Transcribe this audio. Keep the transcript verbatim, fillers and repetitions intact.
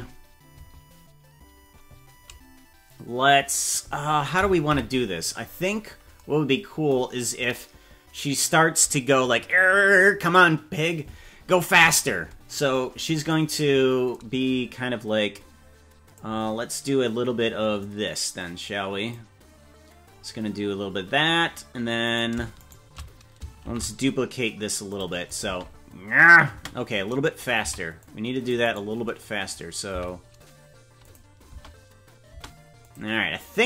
Let's... Uh, how do we want to do this? I think what would be cool is if she starts to go like, come on, pig, go faster. So she's going to be kind of like, uh, let's do a little bit of this then, shall we? It's going to do a little bit of that, and then let's duplicate this a little bit. So, okay, a little bit faster. We need to do that a little bit faster, so... Alright, I think